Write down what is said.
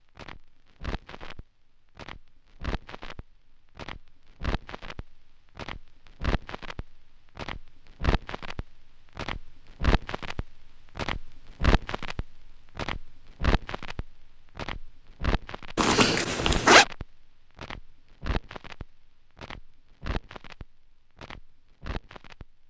(no speech)